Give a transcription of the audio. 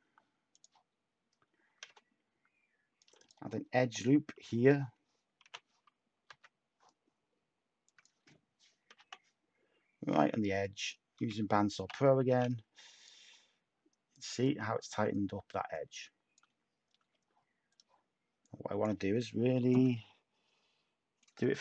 Add an edge loop here. Right on the edge, using Bandsaw Pro again. See how it's tightened up that edge. What I want to do is really do it